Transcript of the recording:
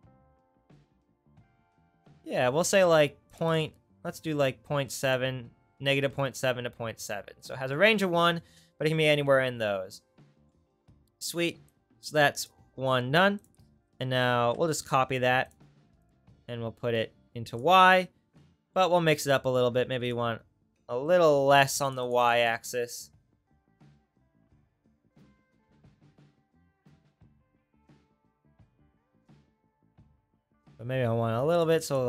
Yeah, we'll say like let's do like 0.7, negative 0.7 to 0.7. So it has a range of 1, but it can be anywhere in those. Sweet. So that's 1 done. And now we'll just copy that and we'll put it into Y, but we'll mix it up a little bit. Maybe we want a little less on the Y axis. But maybe I want a little bit, so